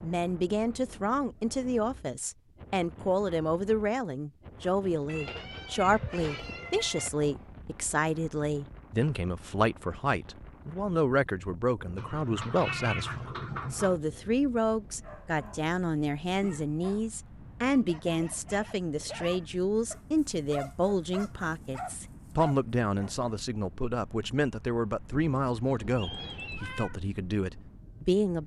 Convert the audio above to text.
Men began to throng into the office and call at him over the railing, jovially, sharply, viciously, excitedly. Then came a flight for height, and while no records were broken, the crowd was well satisfied. So the three rogues got down on their hands and knees and began stuffing the stray jewels into their bulging pockets. Tom looked down and saw the signal put up, which meant that there were but 3 miles more to go. He felt that he could do it. Being a